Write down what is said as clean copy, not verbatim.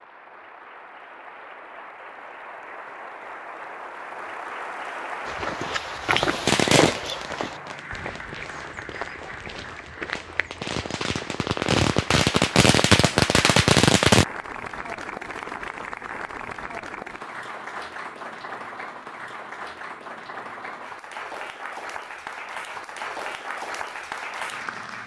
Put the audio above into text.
(no speech)